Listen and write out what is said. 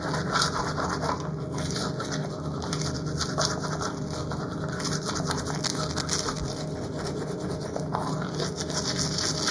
(no speech)